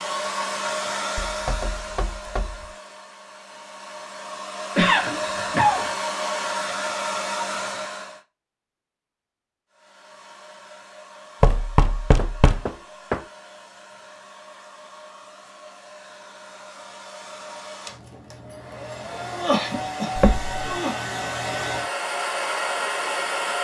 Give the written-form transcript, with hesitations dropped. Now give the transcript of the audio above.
(no speech)